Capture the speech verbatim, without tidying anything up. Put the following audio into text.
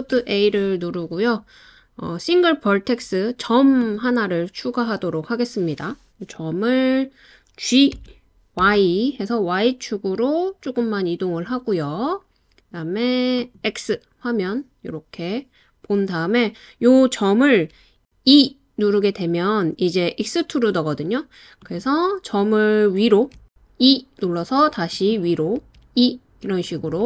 Alt A를 누르고요. 어, 싱글 벌텍스 점 하나를 추가하도록 하겠습니다. 점을 G, Y 해서 Y축으로 조금만 이동을 하고요. 그 다음에 X 화면 이렇게 본 다음에 요 점을 E 누르게 되면 이제 익스트루더거든요. 그래서 점을 위로 E 눌러서 다시 위로 E 이런 식으로